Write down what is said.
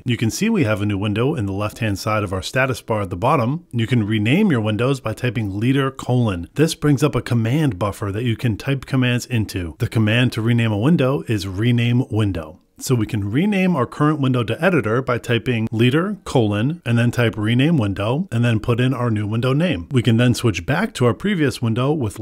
You can see we have a new window in the left-hand side of our status bar at the bottom. You can rename your windows by typing leader:. This brings up a command buffer that you can type commands into. The command to rename a window is rename window. So we can rename our current window to editor by typing leader:, and then type rename window, and then put in our new window name. We can then switch back to our previous window with